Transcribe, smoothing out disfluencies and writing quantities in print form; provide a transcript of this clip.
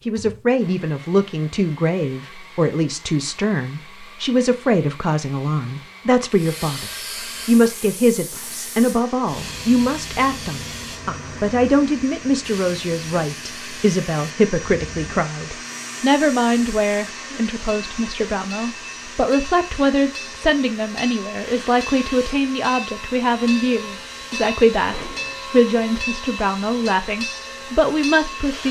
He was afraid even of looking too grave, or at least too stern. She was afraid of causing alarm. That's for your father. You must get his advice, and above all, you must act on it. Ah, but I don't admit Mr. Rozier's right, Isabel hypocritically cried. Never mind where, interposed Mr. Brownlow, but reflect whether sending them anywhere is likely to attain the object we have in view. Exactly that, rejoined Mr. Brownlow, laughing. But we must proceed